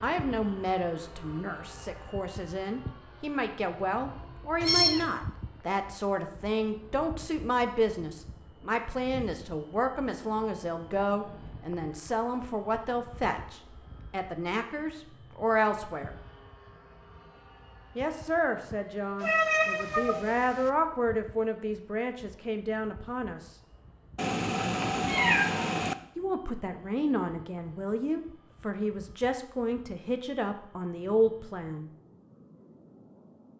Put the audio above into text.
I have no meadows to nurse sick horses in. He might get well, or he might not. That sort of thing don't suit my business. My plan is to work 'em as long as they'll go, and then sell 'em for what they'll fetch, at the knackers or elsewhere." "Yes, sir," said John. "It would be rather awkward if one of these branches came down upon us." "You won't put that rein on again, will you?" For he was just going to hitch it up on the old plan.